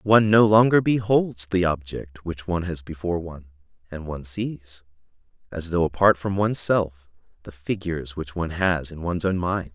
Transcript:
One no longer beholds the object which one has before one, and one sees, as though apart from oneself, the figures which one has in one's own mind.